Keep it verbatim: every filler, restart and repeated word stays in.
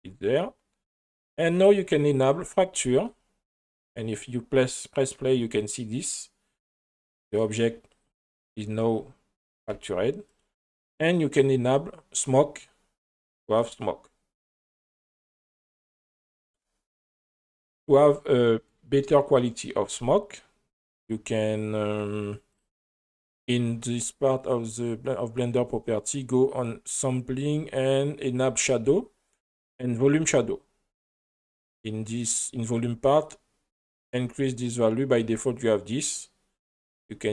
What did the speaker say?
it there. And now you can enable fracture. And if you press, press play, you can see this. The object is now fractured. And you can enable smoke to have smoke. To have a better quality of smoke, you can, um, in this part of the of Blender property, go on sampling and enable shadow and volume shadow. In this in volume part, increase this value. By default, you have this. You can